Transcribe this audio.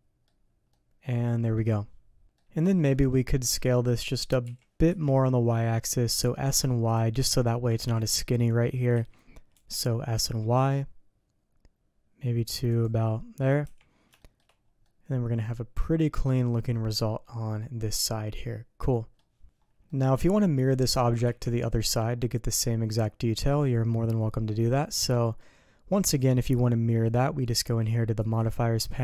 And there we go. And then maybe we could scale this just a bit more on the y-axis, so S and Y, just so that way it's not as skinny right here. So S and Y, maybe to about there. And then we're going to have a pretty clean looking result on this side here. Cool. Now if you want to mirror this object to the other side to get the same exact detail, you're more than welcome to do that. So once again, if you want to mirror that, we just go in here to the modifiers panel.